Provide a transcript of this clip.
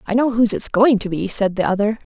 I know whose it's going to be, said the other.